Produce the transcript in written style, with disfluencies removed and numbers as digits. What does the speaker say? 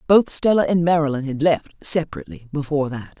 Both Stella and Marilyn had left separately before that.